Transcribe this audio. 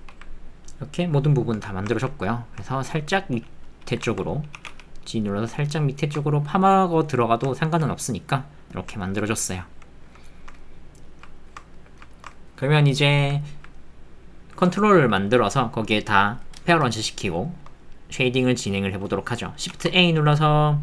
이렇게 모든 부분 다 만들어졌고요. 그래서 살짝 밑에 쪽으로 G 눌러서 살짝 밑에 쪽으로 파마하고 들어가도 상관은 없으니까 이렇게 만들어줬어요. 그러면 이제 컨트롤을 만들어서 거기에 다 페어 런치 시키고 쉐이딩을 진행을 해보도록 하죠. Shift A 눌러서